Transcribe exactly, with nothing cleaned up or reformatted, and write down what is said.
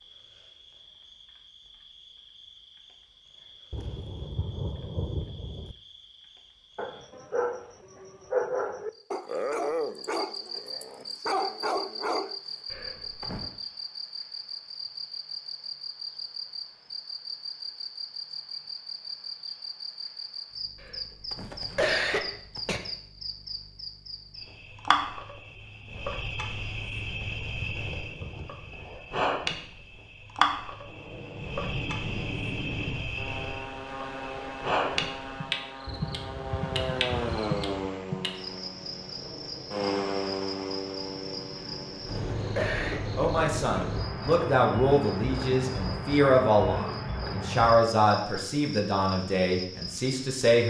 My son, look, thou rule the lieges in fear of Allah. And Shahrazad perceived the dawn of day and ceased to say